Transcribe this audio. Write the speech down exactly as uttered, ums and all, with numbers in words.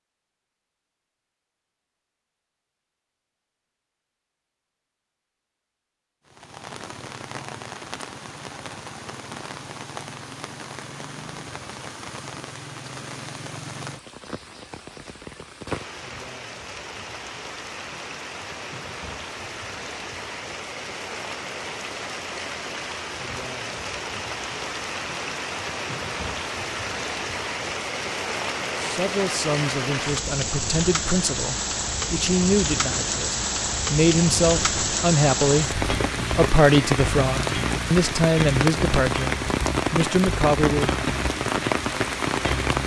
Several sums of interest on a pretended principal, which he knew did not exist, made himself, unhappily, a party to the fraud. And this time, at his departure, Mister Micawber